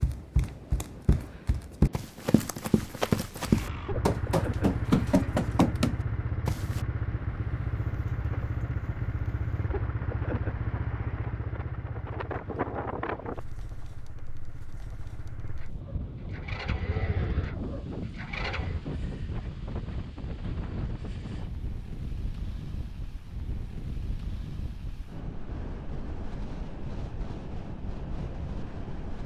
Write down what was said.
(no speech)